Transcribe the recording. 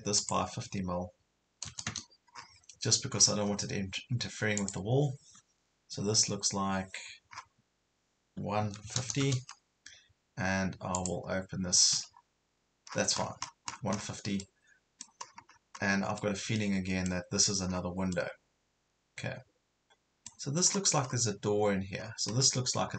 this by 50 mil, just because I don't want it interfering with the wall. So this looks like 150, and I will open this. That's fine, 150, and I've got a feeling again that this is another window. Okay, so this looks like there's a door in here, so this looks like